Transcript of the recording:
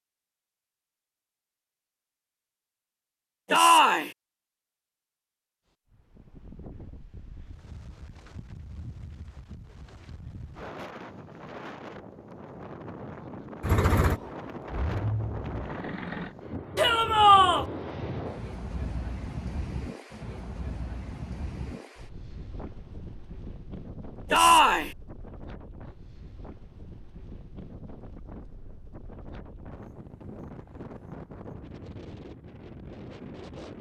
Die! Die!